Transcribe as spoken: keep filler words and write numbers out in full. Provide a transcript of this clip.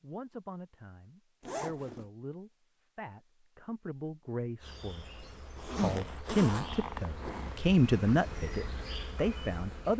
Once upon a time, there was a little, fat, comfortable gray squirrel called Timmy Tiptoes. Came to the nut thicket. They found other